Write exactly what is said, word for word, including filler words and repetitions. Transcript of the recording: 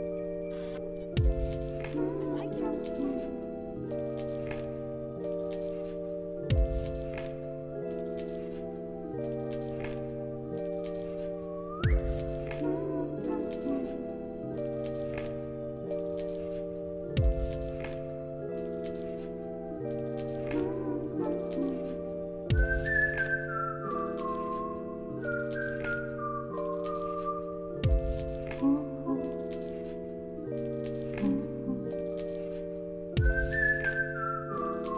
(no speech)